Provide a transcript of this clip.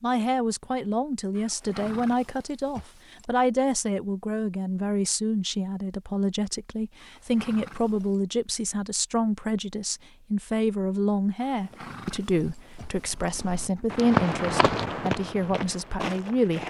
My hair was quite long till yesterday when I cut it off, but I dare say it will grow again very soon," she added apologetically, thinking it probable the gypsies had a strong prejudice in favour of long hair. To express my sympathy and interest, and to hear what Mrs. Putney really